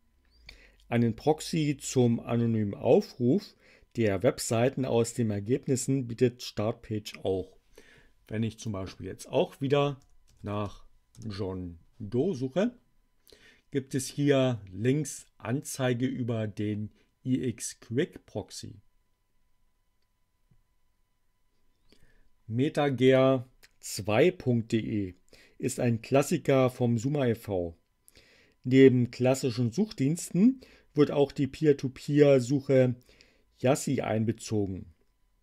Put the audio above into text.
Einen Proxy zum anonymen Aufruf der Webseiten aus den Ergebnissen bietet Startpage auch. Wenn ich zum Beispiel jetzt auch wieder nach John Doe suche, gibt es hier links Anzeige über den EX-Quick Proxy. MetaGer2.de ist ein Klassiker vom Summa e.V. Neben klassischen Suchdiensten wird auch die Peer-to-Peer-Suche Yassi einbezogen.